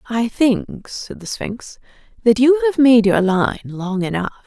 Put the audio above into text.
"I think," said the Sphinx, "that you have made your line long enough.